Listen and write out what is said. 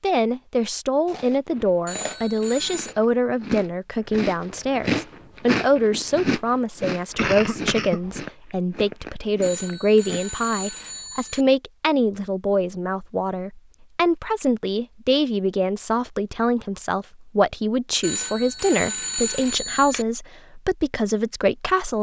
Then there stole in at the door a delicious odor of dinner cooking downstairs, an odor so promising as to roast chickens and baked potatoes and gravy and pie as to make any little boy's mouth water. And presently Davy began softly telling himself what he would choose for his dinner, his ancient houses, but because of its great castle